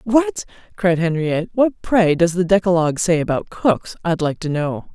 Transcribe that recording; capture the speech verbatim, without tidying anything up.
"What?" cried Henriette. "What, pray, does the Decalogue say about cooks, I'd like to know?"